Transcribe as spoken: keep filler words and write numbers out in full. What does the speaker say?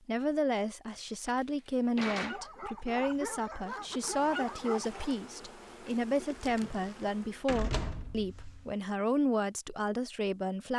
Nevertheless, as she sadly came and went, preparing the supper, she saw that he was appeased, in a better temper than before. Sleep, when her own words to Aldous Raeburn flashed